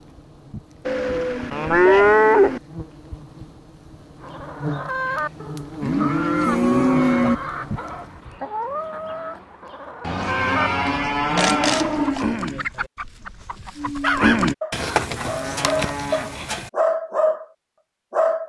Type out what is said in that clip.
(no speech)